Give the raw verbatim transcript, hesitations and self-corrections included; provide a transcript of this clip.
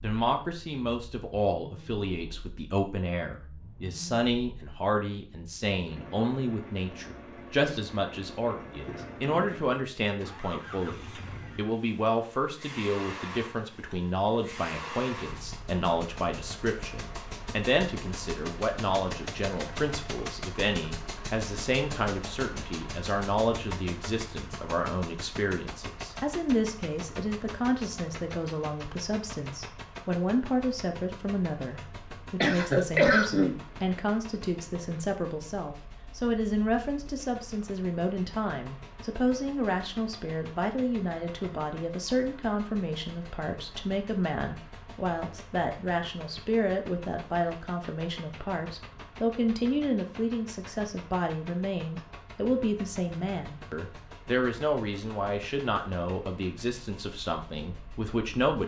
Democracy most of all affiliates with the open air, is sunny and hearty and sane only with nature, just as much as art is. In order to understand this point fully, it will be well first to deal with the difference between knowledge by acquaintance and knowledge by description, and then to consider what knowledge of general principles, if any, has the same kind of certainty as our knowledge of the existence of our own experiences. As in this case, it is the consciousness that goes along with the substance, when one part is separate from another, which makes the same person, and constitutes this inseparable self. So it is in reference to substances remote in time, supposing a rational spirit vitally united to a body of a certain conformation of parts to make a man, whilst that rational spirit, with that vital conformation of parts, though continued in a fleeting successive body, remained, it will be the same man. There is no reason why I should not know of the existence of something with which nobody